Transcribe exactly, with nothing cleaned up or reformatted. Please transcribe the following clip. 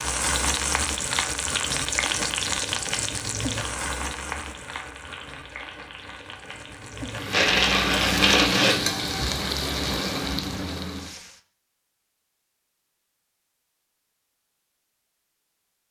(no speech)